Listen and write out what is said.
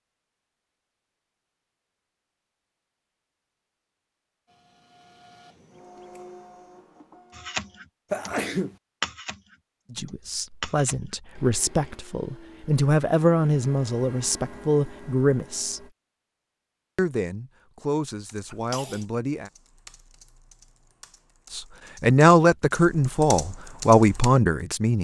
Pleasant, respectful, and to have ever on his muzzle a respectful grimace. Here then closes this wild and bloody act. And now let the curtain fall while we ponder its meaning.